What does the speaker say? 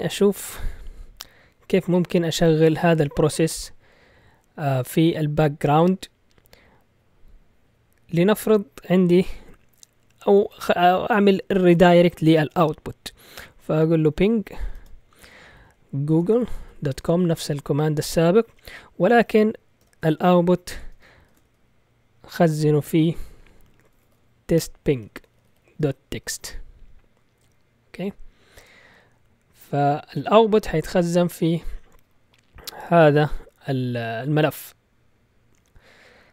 أشوف كيف ممكن أشغل هذا البروسيس في الباك جراوند. لنفرض عندي أو أعمل الريدايركت للأوتبوت، فأقول له ping google.com نفس الكوماند السابق، ولكن الأوتبوت خزنه في testping.txt. اوكي، فالأوتبوت هيتخزن في هذا الملف.